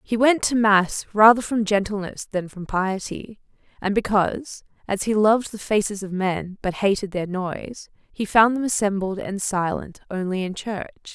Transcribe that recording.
He went to Mass rather from gentleness than from piety, and because, as he loved the faces of men but hated their noise, he found them assembled and silent only in church.